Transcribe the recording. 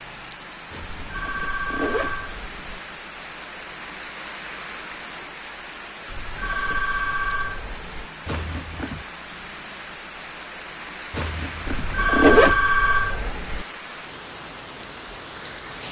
(no speech)